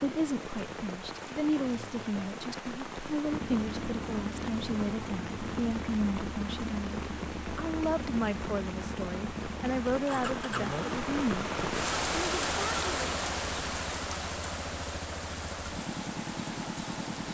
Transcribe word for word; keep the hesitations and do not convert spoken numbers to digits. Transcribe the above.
It isn't quite finished. The needle is sticking out just right. My little fingers put it the last time she laid it down, the afternoon before she died. I loved my poor little story, and I wrote it out of the depth that was in me. And it was fabulous!